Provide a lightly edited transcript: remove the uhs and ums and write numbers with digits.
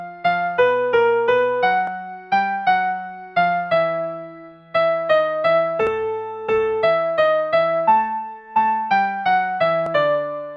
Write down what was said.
(no speech)